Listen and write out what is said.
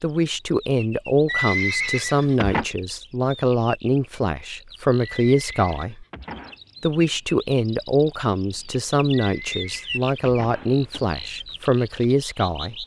The wish to end all comes to some natures like a lightning flash from a clear sky. The wish to end all comes to some natures like a lightning flash from a clear sky.